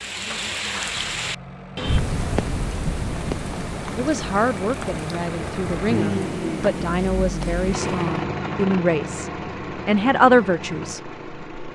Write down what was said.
It was hard work getting Raggedy through the ringer, but Dinah was very strong in the race and had other virtues.